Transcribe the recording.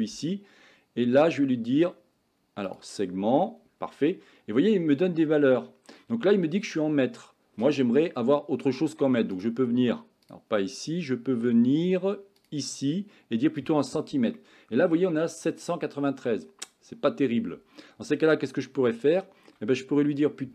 ici. Et là, je vais lui dire, alors, segment, parfait. Et vous voyez, il me donne des valeurs. Donc là, il me dit que je suis en mètres. Moi, j'aimerais avoir autre chose qu'en mètres. Donc, je peux venir, alors pas ici, je peux venir ici et dire plutôt en centimètres. Et là, vous voyez, on a 793. C'est pas terrible. Dans ces cas-là, qu'est-ce que je pourrais faire? Eh bien, je pourrais lui dire plutôt